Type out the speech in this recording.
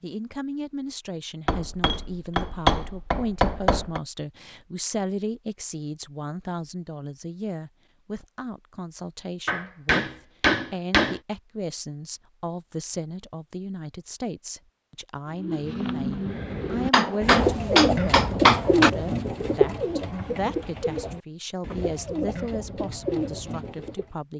The incoming administration has not even the power to appoint a postmaster whose salary exceeds $1,000 a year without consultation with and the acquiescence of the Senate of the United States, which I may remain. I am willing to make that in order that catastrophe shall be as little as possible destructive to public